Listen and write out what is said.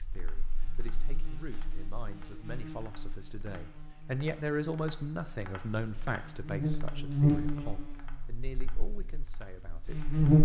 theory that is taking root in the minds of many philosophers today, and yet there is almost nothing of known facts to base such a theory upon, and nearly all we can say about it